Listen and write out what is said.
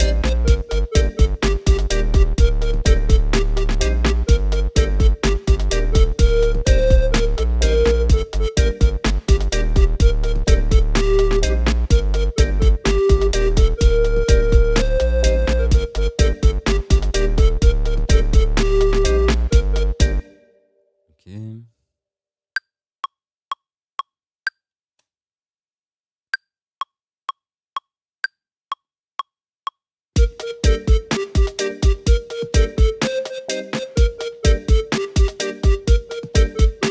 (no speech)